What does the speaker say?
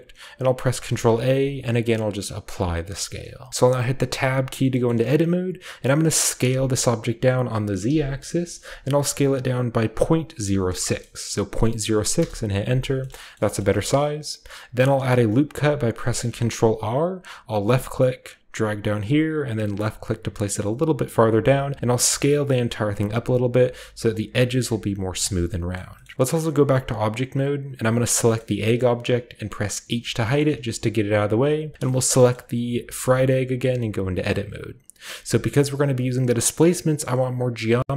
and I'll press Ctrl A, and again I'll just apply the scale. So I'll now hit the Tab key to go into edit mode, and I'm going to scale this object down on the Z-axis, and I'll scale it down by 0.06. So 0.06 and hit enter. That's a better size. Then I'll add a loop cut by pressing Ctrl R. I'll left click, drag down here, and then left click to place it a little bit farther down, and I'll scale the entire thing up a little bit so that the edges will be more smooth and round. Let's also go back to object mode, and I'm going to select the egg object and press H to hide it just to get it out of the way, and we'll select the fried egg again and go into edit mode. So because we're going to be using the displacements, I want more geometry